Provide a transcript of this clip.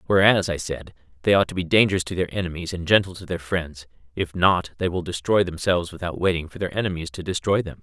Whereas, I said, they ought to be dangerous to their enemies and gentle to their friends. If not, they will destroy themselves without waiting for their enemies to destroy them.